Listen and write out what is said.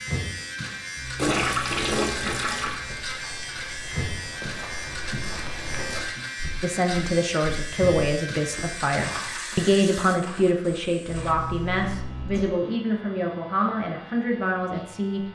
Descending to the shores of Kilauea's abyss of fire. We gaze upon its beautifully shaped and lofty mass, visible even from Yokohama and 100 miles at sea